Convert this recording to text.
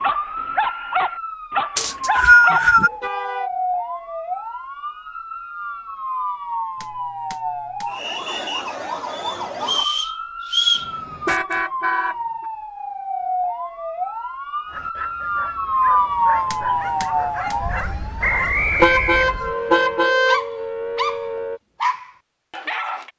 (no speech)